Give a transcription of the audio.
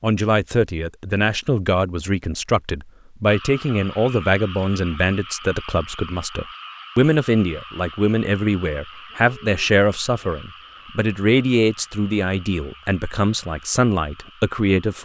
On July 30th, the National Guard was reconstructed by taking in all the vagabonds and bandits that the clubs could muster. Women of India, like women everywhere, have their share of suffering, but it radiates through the ideal and becomes like sunlight, a creative